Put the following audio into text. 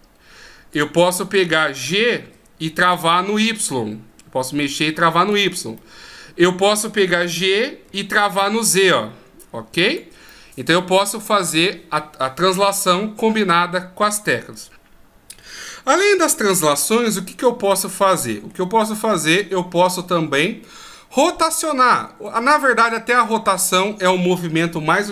Eu posso pegar G e travar no Y. Eu posso mexer e travar no Y. Eu posso pegar G e travar no Z, ó. Ok? Então eu posso fazer a translação combinada com as teclas. Além das translações, o que eu posso fazer? O que eu posso fazer, eu posso também rotacionar. Na verdade, até a rotação é o movimento mais